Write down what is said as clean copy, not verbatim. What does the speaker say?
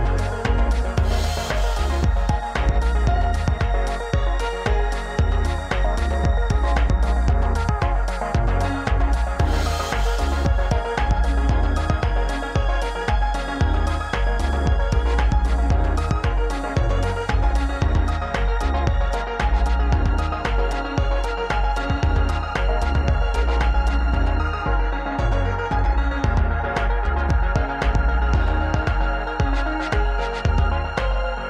(no speech)